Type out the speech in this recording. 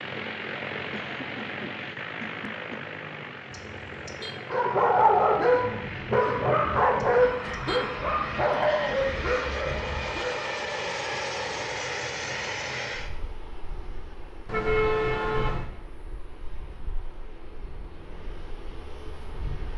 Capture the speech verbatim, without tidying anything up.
(no speech)